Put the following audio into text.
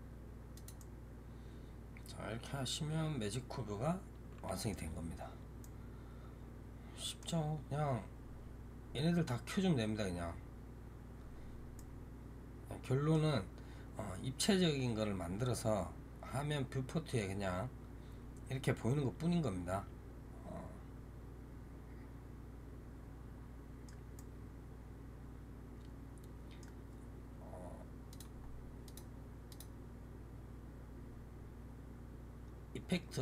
자, 이렇게 하시면 매직 큐브가 완성이 된 겁니다. 쉽죠? 그냥 얘네들 다 켜주면 됩니다. 그냥 결론은 입체적인 거를 만들어서 화면 뷰포트에 그냥 이렇게 보이는 것 뿐인 겁니다. 이펙트